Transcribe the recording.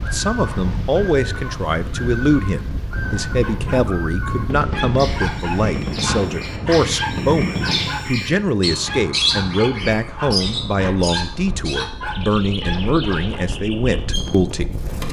Some of them always contrived to elude him. His heavy cavalry could not come up with the light Seljuk horse bowmen, who generally escaped and rode back home by a long detour, burning and murdering as they went.